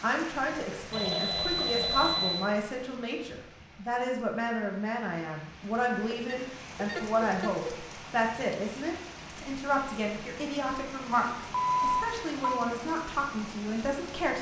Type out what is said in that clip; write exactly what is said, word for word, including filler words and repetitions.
I'm trying to explain as quickly as possible my essential nature. That is what manner of man I am, what I believe in, and for what I hope. That's it, isn't it? To interrupt again with your idiotic remarks, especially when one is not talking to you and doesn't care to